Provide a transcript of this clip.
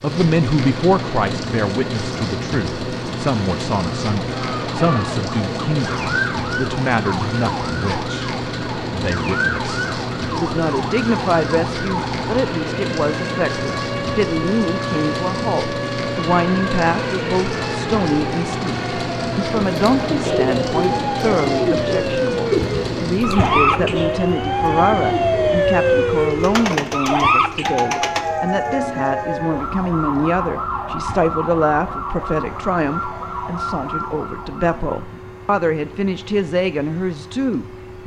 Of the men who before Christ bear witness to the truth, some were sawn asunder, some subdued kingdoms, which mattered nothing which. They witnessed. It was not a dignified rescue, but at least it was effective. Italy came to a halt. The winding path was both stony and steep, and from a donkey standpoint, thoroughly objectionable. The reason is that Lieutenant Di Ferrara and Captain Corleone are going with us today, and that this hat is more becoming than the other. She stifled a laugh of prophetic triumph and sauntered over to Beppo. Father had finished his egg and hers too.